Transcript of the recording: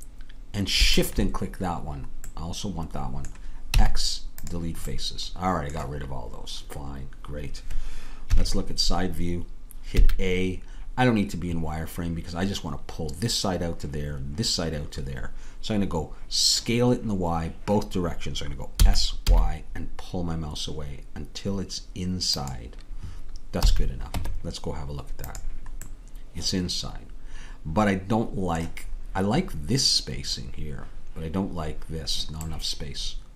and shift and click that one. I also want that one. X, delete faces. All right, I got rid of all those. Fine, great. Let's look at side view. Hit A. I don't need to be in wireframe because I just want to pull this side out to there, this side out to there. So I'm going to go scale it in the Y, both directions. So I'm going to go S, Y, and pull my mouse away until it's inside. That's good enough. Let's go have a look at that. It's inside. But I don't like, I like this spacing here, but I don't like this, not enough space.